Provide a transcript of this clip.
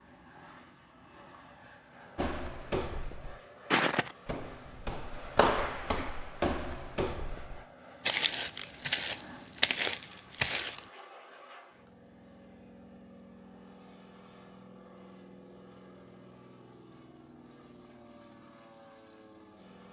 (no speech)